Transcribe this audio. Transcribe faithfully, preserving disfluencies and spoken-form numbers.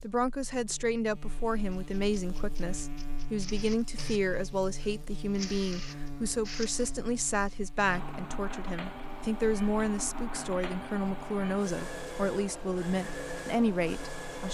The Bronco's head straightened out before him with amazing quickness. He was beginning to fear as well as hate the human being who so persistently sat his back and tortured him. I think there is more in this spook story than Colonel McClure knows of, or at least will admit. At any rate,